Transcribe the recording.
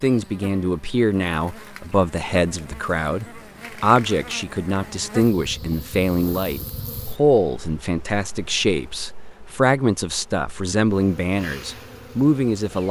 Things began to appear now above the heads of the crowd. Objects she could not distinguish in the failing light. Holes in fantastic shapes. Fragments of stuff resembling banners, moving as if alive.